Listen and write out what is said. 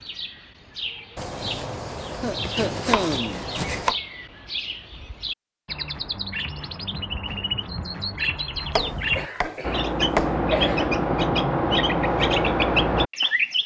(no speech)